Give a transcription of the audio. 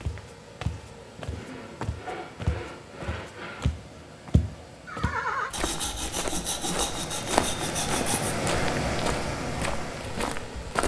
(no speech)